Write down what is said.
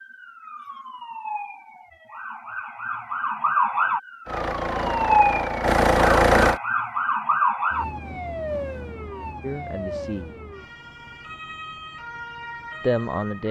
And the sea. Them on the day.